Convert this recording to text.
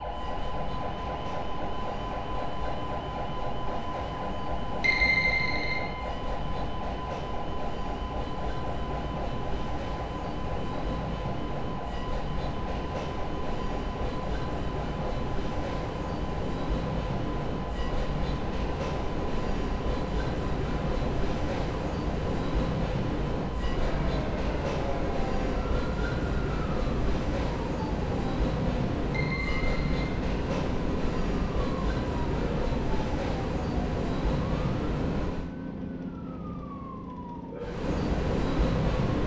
(no speech)